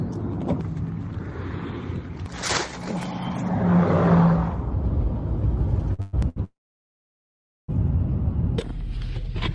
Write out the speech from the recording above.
(no speech)